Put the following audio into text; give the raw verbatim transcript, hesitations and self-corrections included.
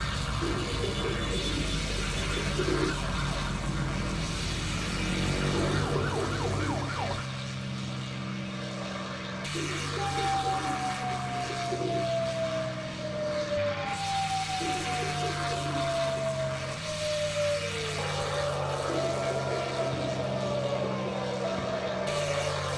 (no speech)